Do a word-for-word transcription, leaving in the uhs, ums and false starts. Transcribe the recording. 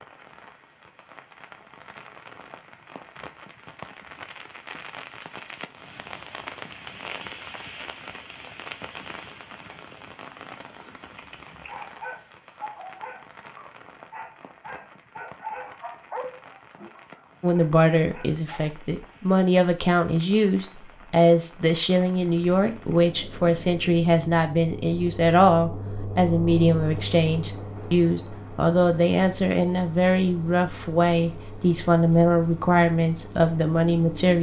When the barter is effected, money of account is used, as the shilling in New York, which for a century has not been in use at all as a medium of exchange, used. Although they answer in a very rough way these fundamental requirements of the money material.